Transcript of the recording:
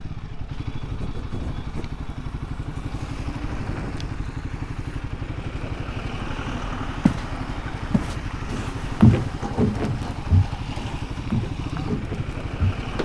(no speech)